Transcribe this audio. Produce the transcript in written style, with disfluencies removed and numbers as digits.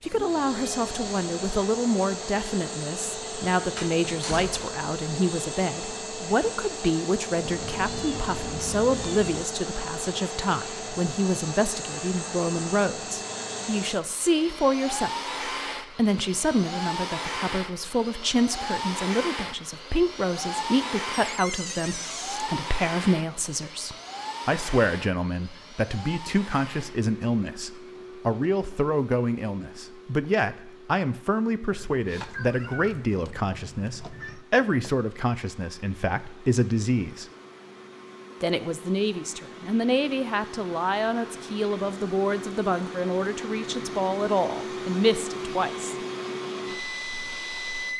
She could allow herself to wonder with a little more definiteness, now that the Major's lights were out and he was abed, what it could be which rendered Captain Puffin so oblivious to the passage of time when he was investigating Roman roads. You shall see for yourself. And then she suddenly remembered that the cupboard was full of chintz curtains and little bunches of pink roses neatly cut out of them, and a pair of nail scissors. I swear, gentlemen, that to be too conscious is an illness. A real thoroughgoing illness. But yet, I am firmly persuaded that a great deal of consciousness, every sort of consciousness, in fact, is a disease. Then it was the Navy's turn, and the Navy had to lie on its keel above the boards of the bunker in order to reach its ball at all, and missed it twice.